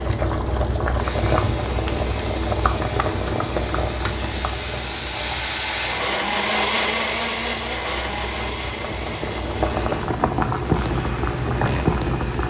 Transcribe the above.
(no speech)